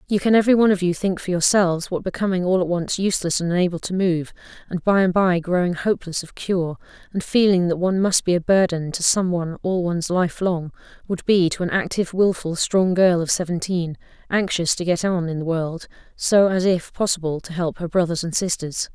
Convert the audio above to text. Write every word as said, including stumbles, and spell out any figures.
You can every one of you think for yourselves what becoming all at once useless and unable to move, and by and by growing hopeless of cure, and feeling that one must be a burden to someone all one's life long, would be to an active, wilful, strong girl of seventeen, anxious to get on in the world, so as if possible to help her brothers and sisters.